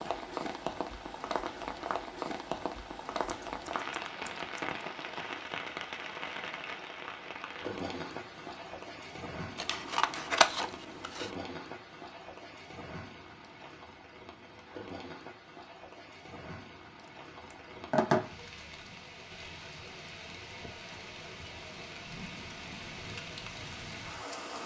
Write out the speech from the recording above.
(no speech)